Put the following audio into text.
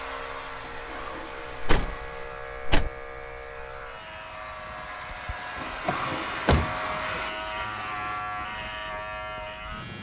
(no speech)